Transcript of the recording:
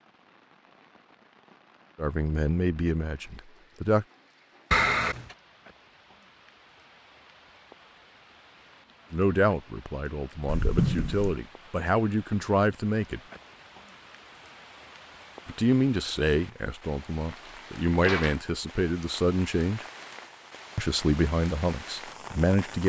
Starving men may be imagined. The doctor. No doubt, replied Altamont, of its utility. But how would you contrive to make it? What do you mean to say, asked Altamont, that you might have anticipated the sudden change? Cautiously behind the hummocks, managed to get